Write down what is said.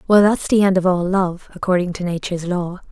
Well, that's the end of all love, according to nature's law.